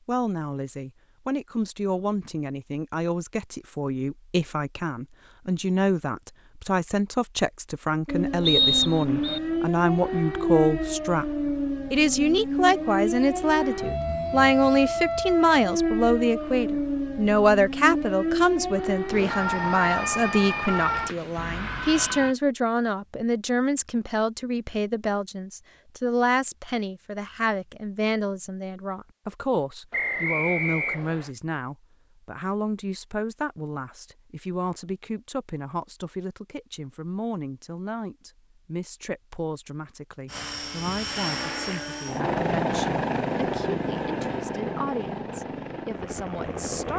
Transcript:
Well now, Lizzie, when it comes to your wanting anything, I always get it for you, if I can, and you know that. But I sent off cheques to Frank and Elliot this morning, and I'm what you'd call strapped. It is unique likewise in its latitude, lying only 15 miles below the equator. No other capital comes within 300 miles of the equinoctial line. Peace terms were drawn up, and the Germans compelled to repay the Belgians to the last penny for the havoc and vandalism they had wrought. Of course, you are all milk and roses now, but how long do you suppose that will last, if you are to be cooped up in a hot, stuffy little kitchen from morning till night? Miss Tripp paused dramatically, her eyes wide with sympathy and apprehension. An acutely interested audience, if a somewhat startled